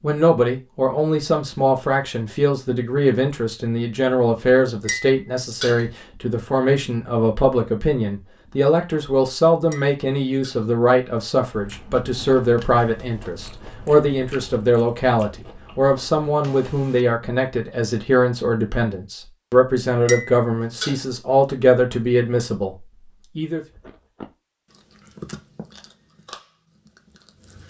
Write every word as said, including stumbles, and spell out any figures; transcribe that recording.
when nobody, or only some small fraction, feels the degree of interest in the general affairs of the state necessary to the formation of a public opinion, the electors will seldom make any use of the right of suffrage but to serve their private interest, or the interest of their locality, or of some one with whom they are connected as adherents or dependents. Representative government ceases altogether to be admissible, either